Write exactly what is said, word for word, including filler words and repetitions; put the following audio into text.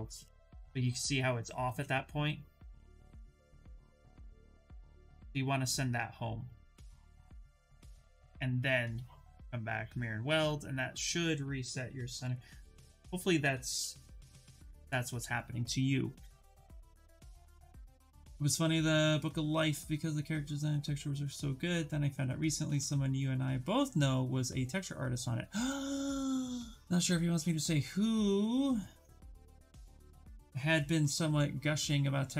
But you can see how it's off at that point. You want to send that home. And then come back, mirror and weld, and that should reset your center. Hopefully that's that's what's happening to you. It was funny, the Book of Life, because the character design and textures are so good. Then I found out recently someone you and I both know was a texture artist on it. Not sure if he wants me to say who. Had been somewhat gushing about